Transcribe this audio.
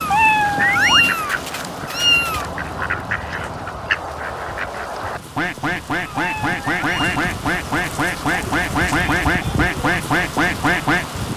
(no speech)